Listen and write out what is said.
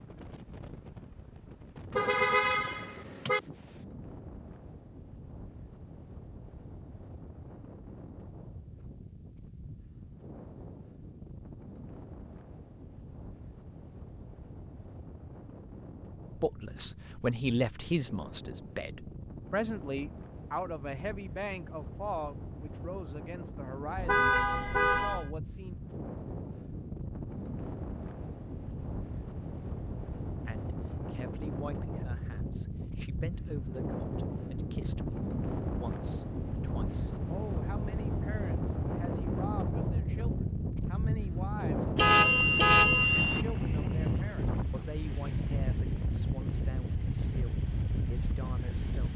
Spotless when he left his master's bed. Presently, out of a heavy bank of fog which rose against the horizon, he saw what seemed... And, carefully wiping her hands, she bent over the cot and kissed me, once, twice. Oh, how many parents has he robbed of their children? How many wives and children of their parents? Or they white hair beneath swan's down concealed, his Dana's self